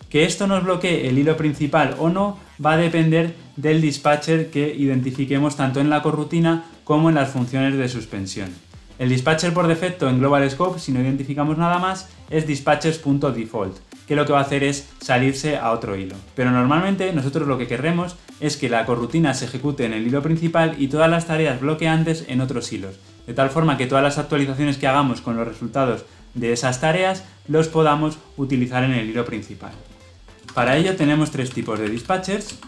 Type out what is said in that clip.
Que esto nos bloquee el hilo principal o no va a depender del dispatcher que identifiquemos tanto en la corrutina como en las funciones de suspensión. El dispatcher por defecto en Global Scope, si no identificamos nada más, es dispatchers.default, que lo que va a hacer es salirse a otro hilo. Pero normalmente nosotros lo que queremos es que la corrutina se ejecute en el hilo principal y todas las tareas bloqueantes en otros hilos, de tal forma que todas las actualizaciones que hagamos con los resultados de esas tareas los podamos utilizar en el hilo principal. Para ello tenemos tres tipos de dispatchers.